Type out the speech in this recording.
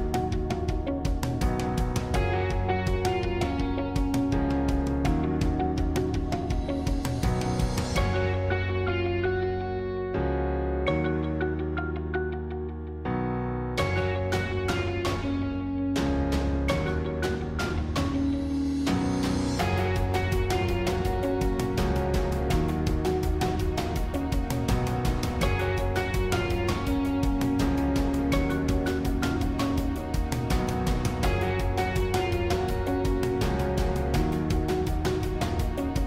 (no speech)